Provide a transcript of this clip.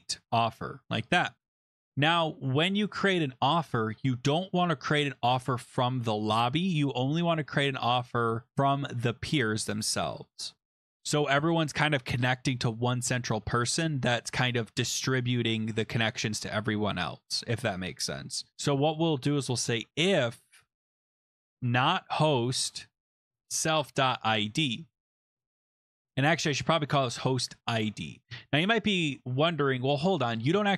offer like that. Now, when you create an offer, you don't want to create an offer from the lobby. You only want to create an offer from the peers themselves. So everyone's kind of connecting to one central person that's kind of distributing the connections to everyone else, if that makes sense. So what we'll do is we'll say if not host self.id. And actually, I should probably call this host ID. Now, you might be wondering, well, hold on. You don't